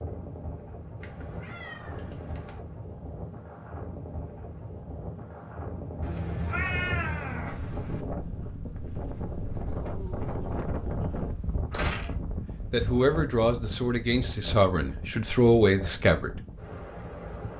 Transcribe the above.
That whoever draws the sword against his sovereign should throw away the scabbard.